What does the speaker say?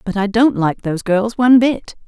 but I don't like those girls one bit.